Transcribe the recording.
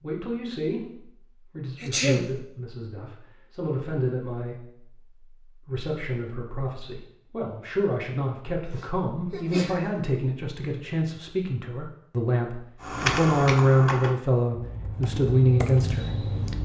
Wait till you see, resumed Mrs. Duff, somewhat offended at my reception of her prophecy. Well, I'm sure I should not have kept the comb, even if I had taken it just to get a chance of speaking to her. The lamp, with one arm around the little fellow who stood leaning against her.